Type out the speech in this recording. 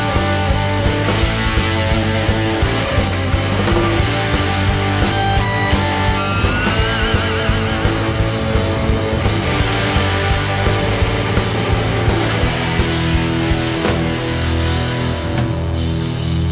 (no speech)